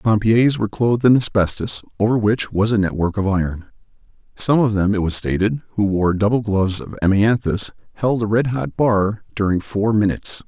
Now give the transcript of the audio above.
Pompiers were clothed in asbestos, over which was a network of iron. Some of them, it was stated, who wore double gloves of amianthus, held a red-hot bar during 4 minutes.